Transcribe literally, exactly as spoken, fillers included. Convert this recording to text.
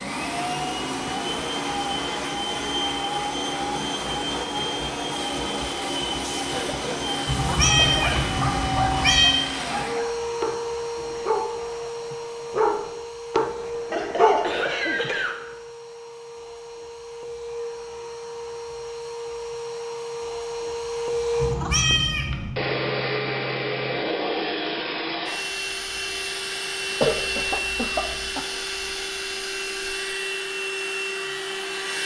(no speech)